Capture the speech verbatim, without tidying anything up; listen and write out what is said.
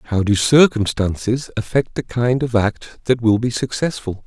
How do circumstances affect the kind of act that will be successful?